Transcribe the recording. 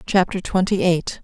Chapter 28.